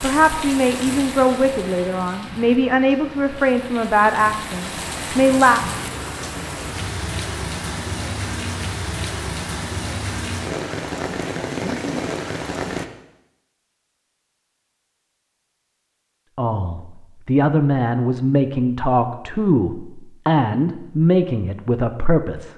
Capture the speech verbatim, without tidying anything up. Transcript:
Perhaps we may even grow wicked later on, may be unable to refrain from a bad action, may lack Oh, the other man was making talk too, and making it with a purpose.